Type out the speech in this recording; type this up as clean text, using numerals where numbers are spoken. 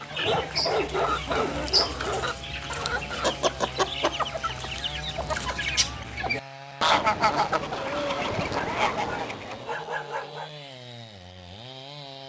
(no speech)